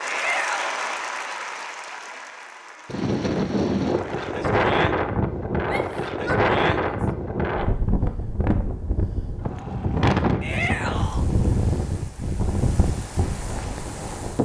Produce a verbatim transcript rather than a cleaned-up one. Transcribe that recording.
(no speech)